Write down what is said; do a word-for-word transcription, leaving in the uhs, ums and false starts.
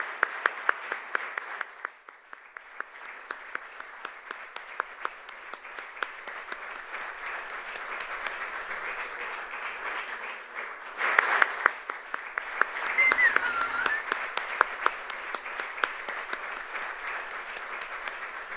(no speech)